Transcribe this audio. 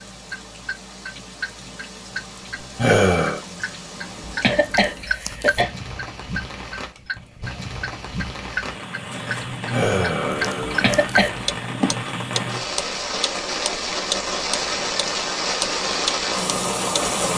(no speech)